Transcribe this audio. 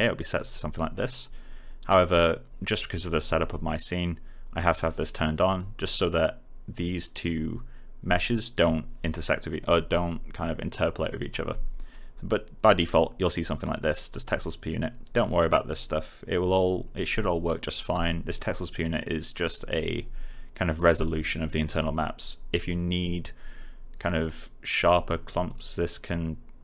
it'll be set to something like this. However, just because of the setup of my scene, I have to have this turned on just so that these two meshes don't intersect with or don't kind of interpolate with each other. But by default, you'll see something like this texels per unit. Don't worry about this stuff. It should all work just fine. This texels per unit is just a kind of resolution of the internal maps. If you need kind of sharper clumps, this can